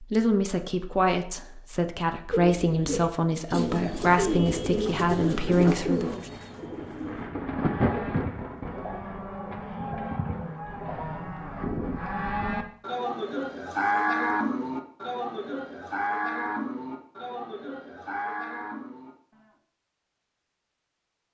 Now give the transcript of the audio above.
"Little missa, keep quiet," said Caddock, raising himself on his elbow, grasping a stick he had and peering through the bush.